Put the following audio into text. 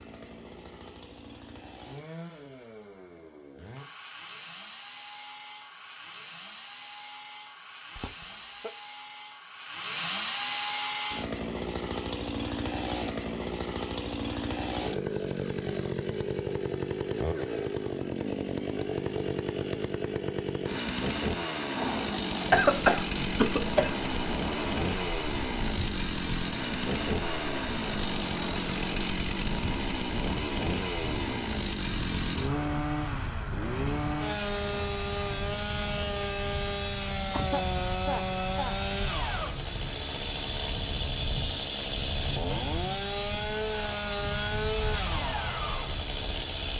(no speech)